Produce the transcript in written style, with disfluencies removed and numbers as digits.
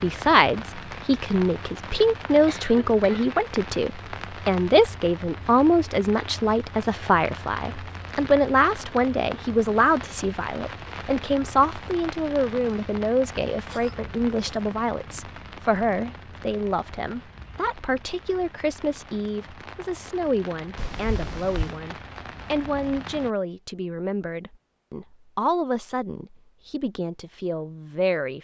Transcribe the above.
Besides, he could make his pink nose twinkle when he wanted to, and this gave him almost as much light as a firefly. And when at last one day he was allowed to see Violet, and came softly into her room with a nosegay of fragrant English double violets, for her, they loved him. That particular Christmas Eve was a snowy one, and a blowy one, and one generally to be remembered. All of a sudden he began to feel very